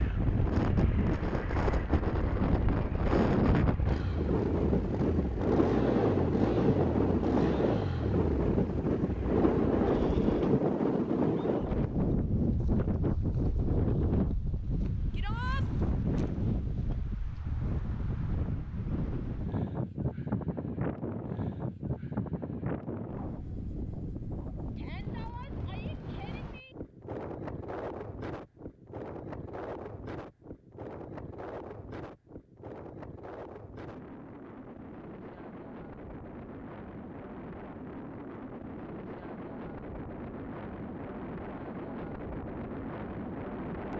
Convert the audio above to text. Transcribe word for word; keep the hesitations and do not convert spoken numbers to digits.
Get off! ten dollars? Are you kidding me?